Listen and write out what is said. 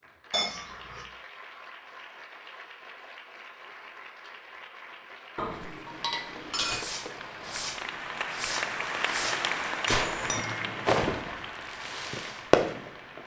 (no speech)